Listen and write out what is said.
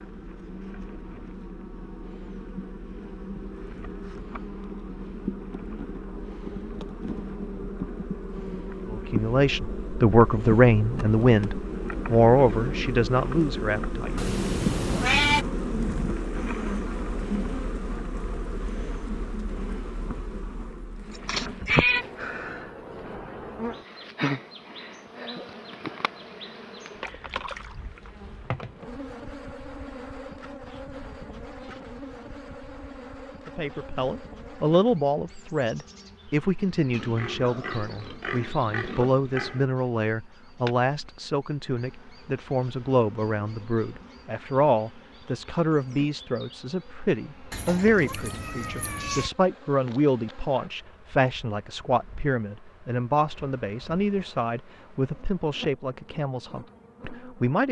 Accumulation, the work of the rain and the wind. Moreover, she does not lose her appetite. A paper pellet, a little ball of thread. If we continue to unshell the kernel, we find, below this mineral layer, a last silken tunic that forms a globe around the brood. After all, this cutter of bees' throats is a very pretty creature, despite her unwieldy paunch, fashioned like a squat pyramid, and embossed on the base, on either side, with a pimple shaped like a camel's hump. We might